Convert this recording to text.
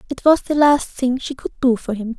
It was the last thing she could do for him.